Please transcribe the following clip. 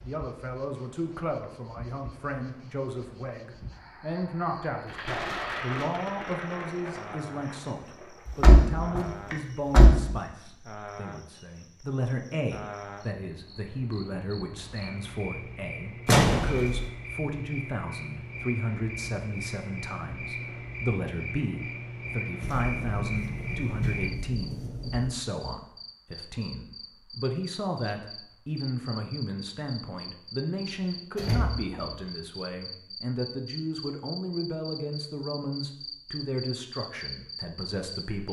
The other fellows were too clever for my young friend Joseph Wegg, and knocked out his plan. The law of Moses is like salt, but the Talmud is bone and spice, they would say. The letter A, that is, the Hebrew letter which stands for A, occurs 42,377 times. The letter B, 35,218, and so on, 15. But he saw that, even from a human standpoint, the nation could not be helped in this way, and that the Jews would only rebel against the Romans to their destruction, had possessed the people